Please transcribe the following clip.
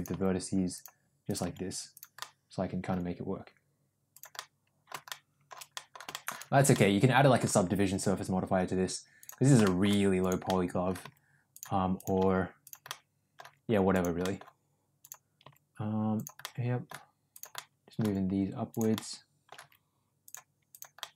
the vertices just like this, so I can kind of make it work. That's okay, you can add like a subdivision surface modifier to this, because this is a really low poly glove, or yeah, whatever really. Yep, just moving these upwards.